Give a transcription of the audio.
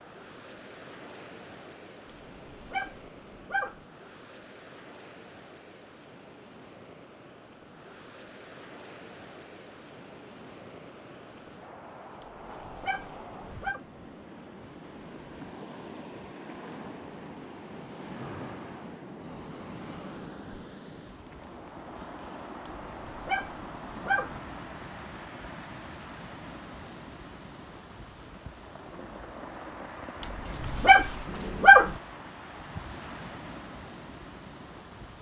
(no speech)